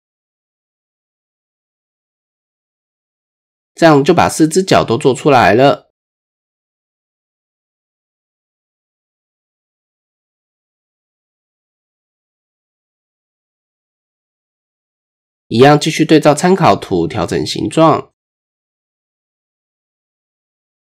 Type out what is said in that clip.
这样就把4只脚都做出来了。一样继续对照参考图调整形状。